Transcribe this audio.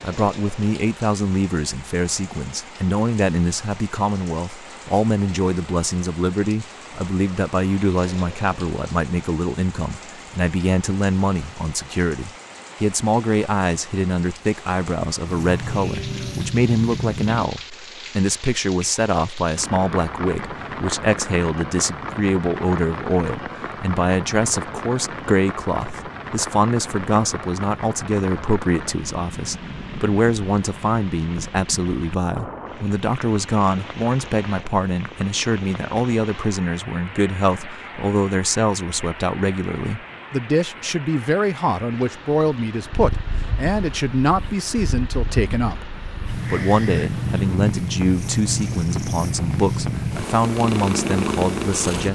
I brought with me 8,000 livres in fair sequins, and knowing that in this happy commonwealth all men enjoy the blessings of liberty, I believed that by utilizing my capital I might make a little income, and I began to lend money on security. He had small gray eyes hidden under thick eyebrows of a red color, which made him look like an owl, and this picture was set off by a small black wig, which exhaled the disagreeable odor of oil, and by a dress of coarse gray cloth. His fondness for gossip was not altogether appropriate to his office, but where's one to find beings absolutely vile? When the doctor was gone, Lawrence begged my pardon and assured me that all the other prisoners were in good health, although their cells were swept out regularly. The dish should be very hot on which broiled meat is put, and it should not be seasoned till taken up. But one day, having lent a Jew 2 sequins upon some books, I found one amongst them called the Sagesse.